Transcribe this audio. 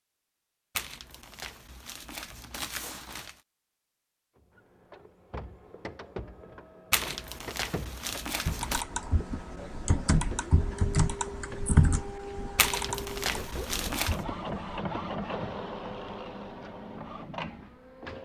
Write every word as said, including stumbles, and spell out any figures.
(no speech)